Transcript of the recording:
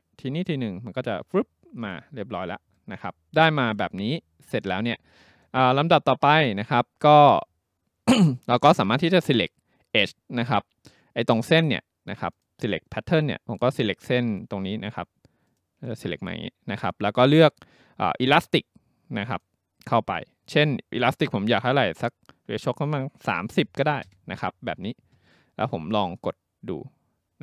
ทีหนึ่งมันก็จะฟึบมาเรียบร้อยแล้วนะครับได้มาแบบนี้เสร็จแล้วเนี่ยลำดับต่อไปนะครับก็ เราก็สามารถที่จะ select edge นะครับไอ้ตรงเส้นเนี่ยนะครับ select pattern เนี่ยผมก็ select เส้นตรงนี้นะครับselect มาอย่างนี้นะครับแล้วก็เลือกelastic นะครับเข้าไปเช่น elastic ผมอยากเท่าไหร่สักratio ประมาณ30ก็ได้นะครับแบบนี้แล้วผมลองกดดู